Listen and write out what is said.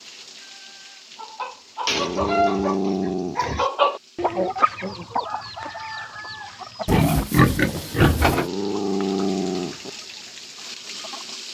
(no speech)